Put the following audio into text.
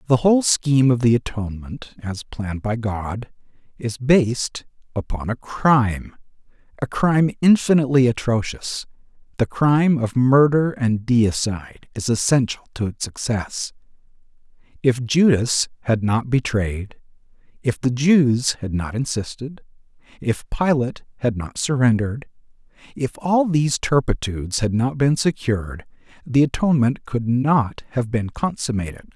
The whole scheme of the atonement, as planned by God, is based upon a crime infinitely atrocious. The crime of murder and deicide is essential to its success. If Judas had not betrayed, if the Jews had not insisted, if Pilate had not surrendered, if all these turpitudes had not been secured, the atonement could not have been consummated.